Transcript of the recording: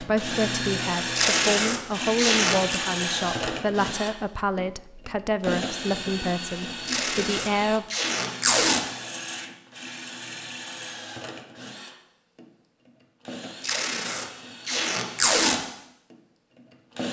both were to be head, the former a hole-in-the-wall-behind shop, the latter a pallid, cadaverous-looking person, with the air of